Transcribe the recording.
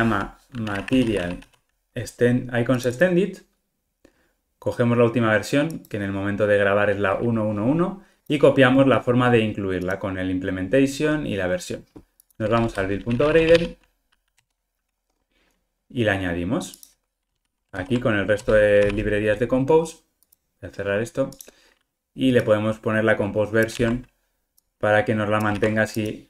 llama Material Icons Extended. Cogemos la última versión, que en el momento de grabar es la 1.1.1, y copiamos la forma de incluirla con el Implementation y la versión. Nos vamos al build.gradle y la añadimos. Aquí con el resto de librerías de Compose. Voy a cerrar esto. Y le podemos poner la Compose version para que nos la mantenga así